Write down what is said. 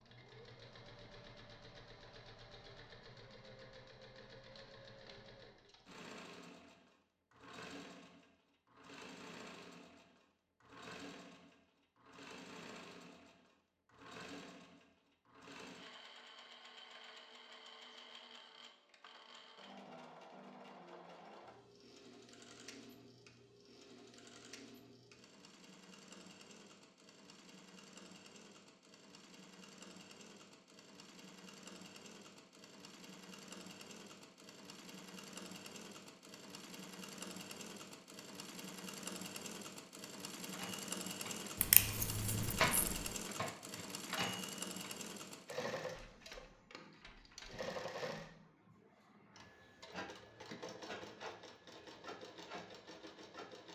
(no speech)